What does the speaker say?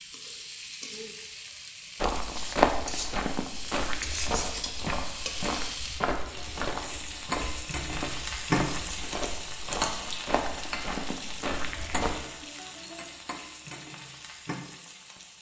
(no speech)